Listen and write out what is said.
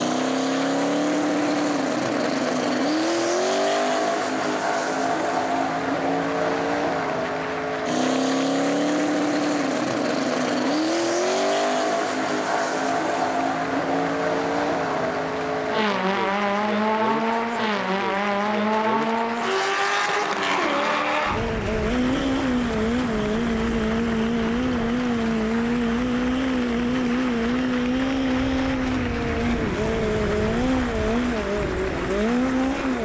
(no speech)